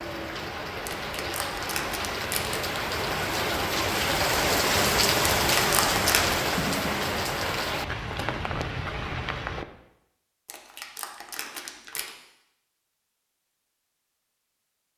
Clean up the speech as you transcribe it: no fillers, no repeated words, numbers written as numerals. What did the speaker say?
(no speech)